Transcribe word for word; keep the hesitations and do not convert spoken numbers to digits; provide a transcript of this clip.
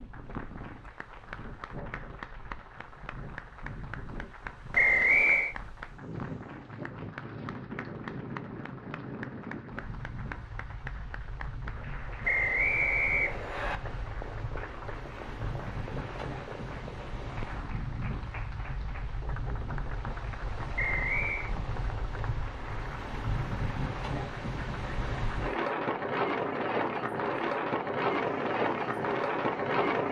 (no speech)